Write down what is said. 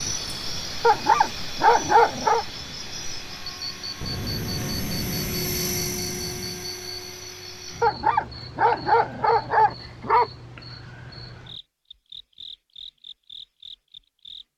(no speech)